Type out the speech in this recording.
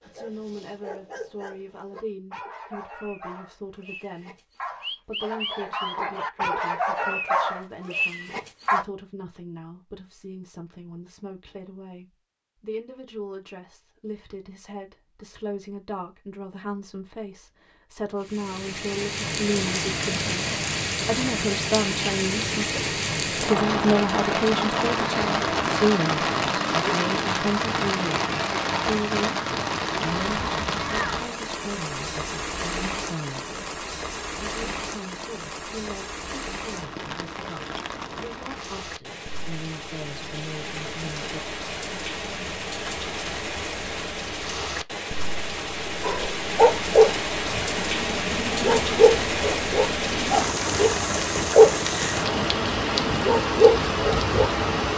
Sir Norman Everett's story of Aladdin, he would probably have thought of it then, but the young creature did not dread him for poetry shell of any kind, and thought of nothing now but of seeing something when the smoke cleared away. The individual addressed lifted his head, disclosing a dark and rather handsome face, settled now into a look of gloomy discontent. "I do not understand Chinese," he said, because I have never had occasion to go to China. "Soon, at the age of 23 years, after you were left, I managed to successfully destroy the Sicilian Sun. At the age of 24, he led 2 squads of this club. He was not active in the affairs of the military community.